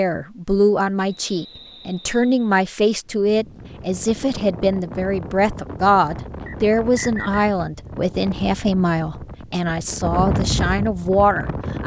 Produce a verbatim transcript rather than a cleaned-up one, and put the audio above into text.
air blew on my cheek, and turning my face to it, as if it had been the very breath of God, there was an island within half a mile, and I saw the shine of water